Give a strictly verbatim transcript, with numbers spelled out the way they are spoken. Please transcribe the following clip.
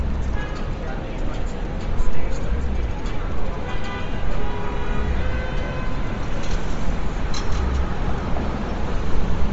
(no speech)